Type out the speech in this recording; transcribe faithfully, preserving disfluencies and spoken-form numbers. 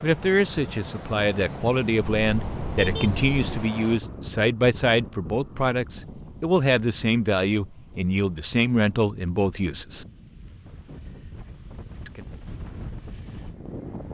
But if there is such a supply of that quality of land that it continues to be used side by side for both products, it will have the same value and yield the same rental in both uses.